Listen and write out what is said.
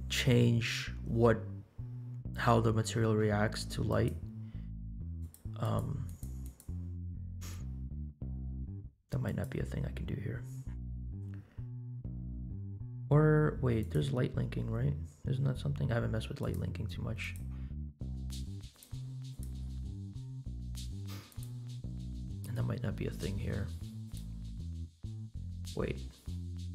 change how the material reacts to light. That might not be a thing I can do here. Or wait, there's light linking, right? Isn't that something? I haven't messed with light linking too much. And that might not be a thing here. Wait.